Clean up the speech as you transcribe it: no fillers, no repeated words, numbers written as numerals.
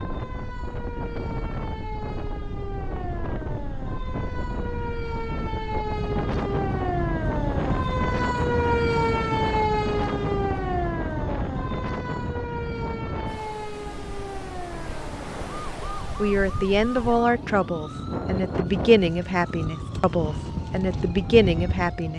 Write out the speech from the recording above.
We are at the end of all our troubles, and at the beginning of happiness.